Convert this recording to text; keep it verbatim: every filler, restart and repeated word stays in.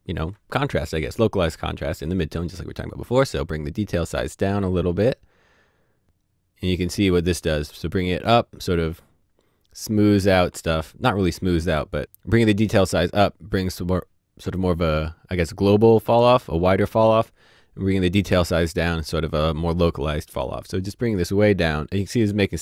you know, contrast, I guess, localized contrast in the midtone, just like we were talking about before. So bring the detail size down a little bit. And you can see what this does. So bring it up, sort of smooths out stuff. Not really smooths out, but bringing the detail size up brings some more, sort of more of a, I guess, global fall off, a wider fall off. And bringing the detail size down, sort of a more localized fall off. So just bringing this way down. And you can see it's making